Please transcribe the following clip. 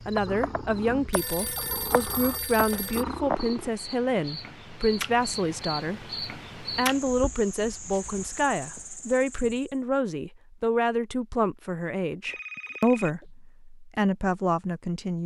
Another, of young people, was grouped round the beautiful Princess Helene, Prince Vasily's daughter, and the little Princess Bolkonskaya, very pretty and rosy, though rather too plump for her age. Over, Anna Pavlovna continued.